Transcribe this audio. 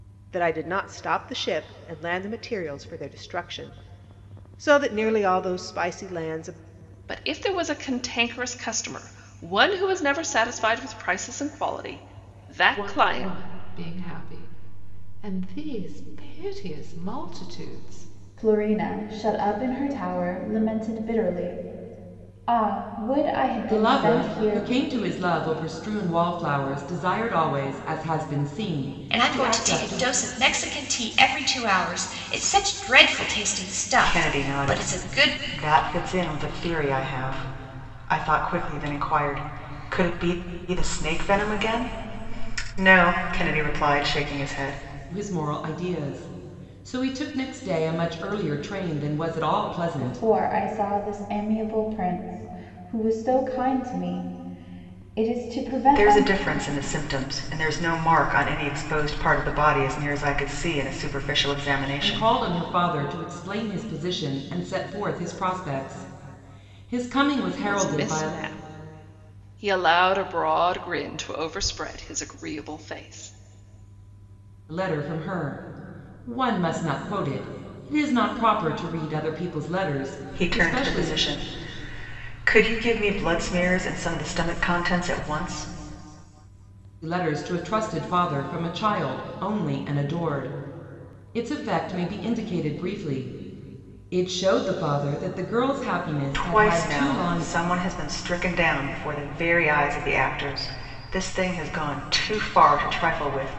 that I did not stop the ship and land the materials for their destruction, so that nearly all those spicy lands... But if there was a cantankerous customer, one who was never satisfied with prices and quality, that client... being happy. And these piteous multitudes... Florina, shut up in her tower, lamented bitterly. Ah, would I had been sent here... who came to his love over strewn wallflowers, desired always, as has been seen... And I'm going to take a dose of Mexican tea every 2 hours. It's such dreadful tasting stuff. Kennedy nodded. But it's a good... That fits in with a theory I have. I thought quickly, then inquired, could it be the snake venom again? No, Kennedy replied, shaking his head. His moral ideas. So he took next day a much earlier train than was at all pleasant. For I saw this amiable prince, who was so kind to me. It is to prevent... There's a difference in the symptoms, and there's no mark on any exposed part of the body as near as I could see in a superficial examination. And called on her father to explain his position and set forth his prospects. His coming was heralded by... He allowed a broad grin to overspread his agreeable face. A letter from her. One must not quote it. It is not proper to read other people's letters. He turned to the physician. Could you give me blood smears and some of the stomach contents at once? Letters to a trusted father from a child, only and adored. Its effect may be indicated briefly. It showed the father that the girl's happiness twice had too long... Someone has been stricken down before the very eyes of the actors. This thing has gone too far to trifle with.